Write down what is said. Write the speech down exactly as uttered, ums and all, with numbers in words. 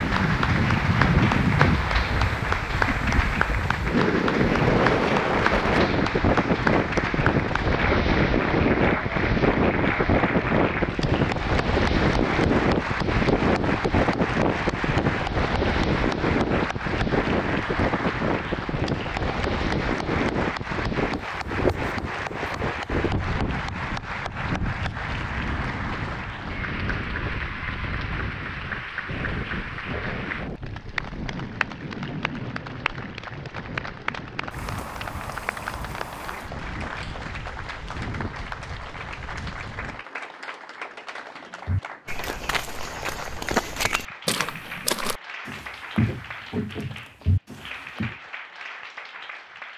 (no speech)